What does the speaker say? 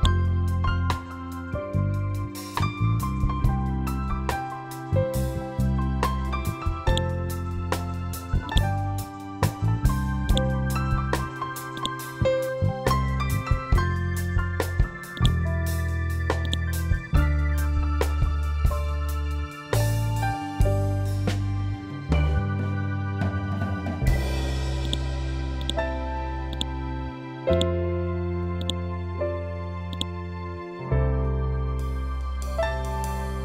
(no speech)